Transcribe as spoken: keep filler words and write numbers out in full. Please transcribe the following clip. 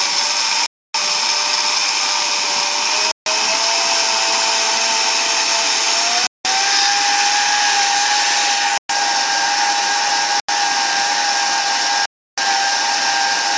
(no speech)